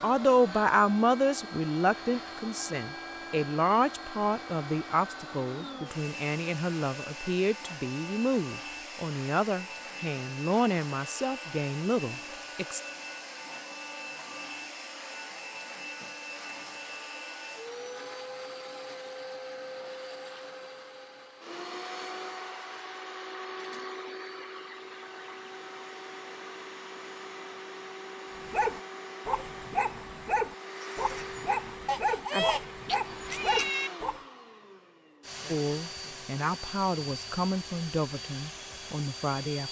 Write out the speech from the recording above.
Although by our mother's reluctant consent, a large part of the obstacles between Annie and her lover appeared to be removed. On the other hand, Lorna and myself gained little, and our powder was coming from Dulverton on the Friday afternoon.